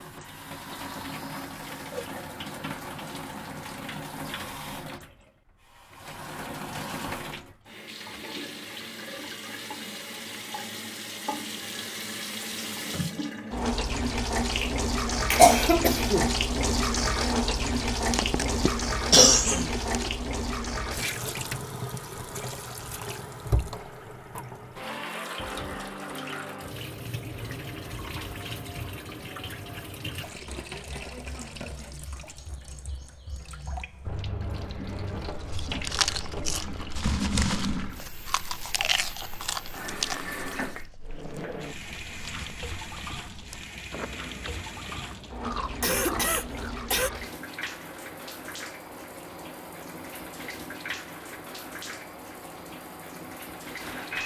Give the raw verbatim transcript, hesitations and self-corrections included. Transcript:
(no speech)